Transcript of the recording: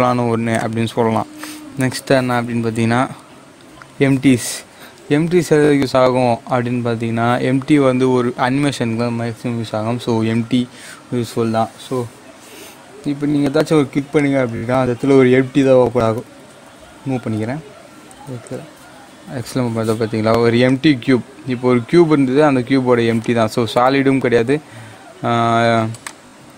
ஒன்று அப்படின்னு சொல்லலாம். நெக்ஸ்ட்டு என்ன அப்படின்னு பார்த்தீங்கன்னா எம்டிஸ் எது யூஸ் ஆகும் அப்படின்னு பார்த்தீங்கன்னா எம்டி வந்து ஒரு அனிமேஷனுக்கு தான் மேக்ஸிமம் யூஸ் ஆகும். ஸோ எம்டி யூஸ்ஃபுல் தான். ஸோ இப்போ நீங்கள் ஏதாச்சும் ஒரு கிளிக் பண்ணிங்க அப்படின்னா அந்த இடத்துல ஒரு எம்டி தான் ஓப்பன் ஆகும். மூவ் பண்ணிக்கிறேன். ஓகே, எக்ஸலண்ட் பார்த்தா பார்த்தீங்களா ஒரு எம்டி க்யூப். இப்போ ஒரு க்யூப் இருந்தது, அந்த க்யூபோட எம்டி தான். ஸோ சாலிடும் கிடையாது,